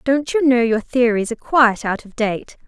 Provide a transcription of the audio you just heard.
Don't you know your theories are quite out of date?